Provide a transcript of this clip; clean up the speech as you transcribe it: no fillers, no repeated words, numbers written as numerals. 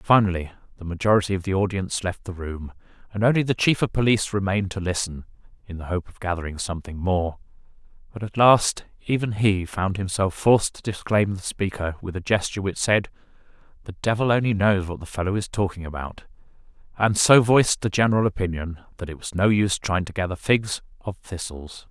Finally, the majority of the audience left the room, and only the chief of police remained to listen, in the hope of gathering something more. But at last, even he found himself forced to disclaim the speaker with a gesture which said, "The devil only knows what the fellow is talking about," and so voiced the general opinion that it was no use trying to gather figs of thistles.